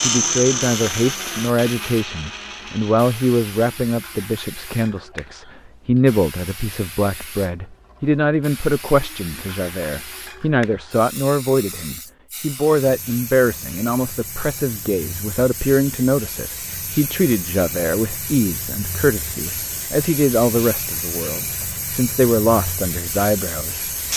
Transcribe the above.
He betrayed neither haste nor agitation, and while he was wrapping up the bishop's candlesticks, he nibbled at a piece of black bread. He did not even put a question to Javert. He neither sought nor avoided him. He bore that embarrassing and almost oppressive gaze without appearing to notice it. He treated Javert with ease and courtesy, as he did all the rest of the world, since they were lost under his eyebrows.